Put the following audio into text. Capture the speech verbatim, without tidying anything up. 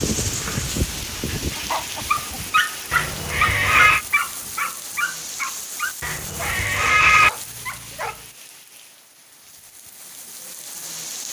(no speech)